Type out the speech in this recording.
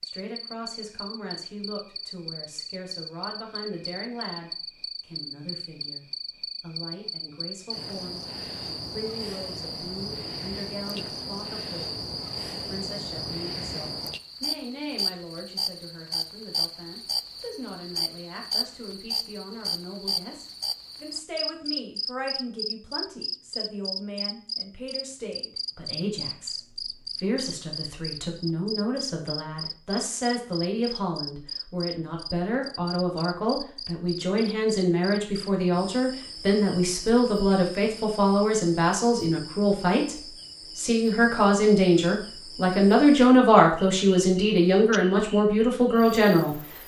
Straight across his comrades he looked, to where, scarce a rod behind the daring lad, came another figure, a light and graceful form, clinging robes of blue, undergown of cloth of gold, Princess Chatelaine herself. Nay, my lord, she said to her husband, the Dauphin, "'tis not a knightly act thus to impeach the honor of a noble guest." "Then stay with me, for I can give you plenty," said the old man, and Peter stayed. But Ajax, fiercest of the three, took no notice of the lad. "Thus says the Lady of Holland, were it not better, Otto of Arkell, that we join hands in marriage before the altar, than that we spill the blood of faithful followers and vassals in a cruel fight? Seeing her cause in danger, like another Joan of Arc, though she was indeed a younger and much more beautiful girl general,